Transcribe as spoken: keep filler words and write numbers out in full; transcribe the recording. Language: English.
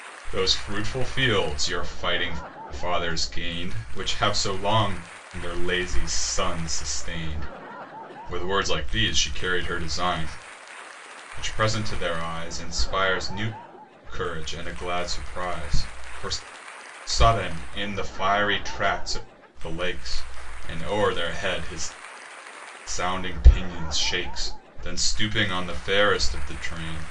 Those fruitful fields your fighting fathers gain'd, which have so long their lazy sons sustained. With words like these she carried her design, which present to their eyes inspires new courage and a glad surprise. For sudden in the fiery tracts of the lakes, and o'er their head his sounding pinions shakes. Then stooping on the fairest of the train,